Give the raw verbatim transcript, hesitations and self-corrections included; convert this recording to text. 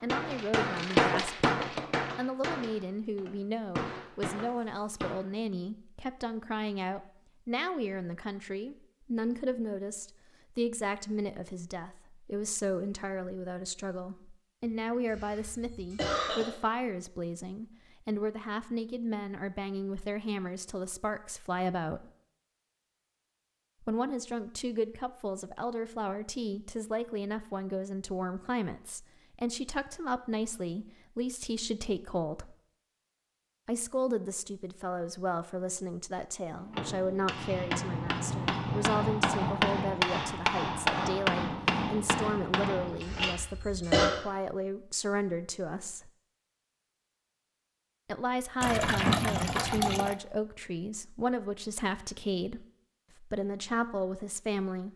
and on they rode round the grass plot. And the little maiden, who, we know, was no one else but old Nanny, kept on crying out, "Now we are in the country." None could have noticed the exact minute of his death. It was so entirely without a struggle. And now we are by the smithy, where the fire is blazing, and where the half-naked men are banging with their hammers till the sparks fly about. When one has drunk two good cupfuls of elderflower tea, 'tis likely enough one goes into warm climates, and she tucked him up nicely, lest he should take cold. I scolded the stupid fellows well for listening to that tale, which I would not carry to my master, resolving to take a whole bevy up to the heights at daylight, and storm it literally, unless the prisoner were quietly surrendered to us. It lies high upon a hill between the large oak trees, one of which is half decayed. But in the chapel with his family,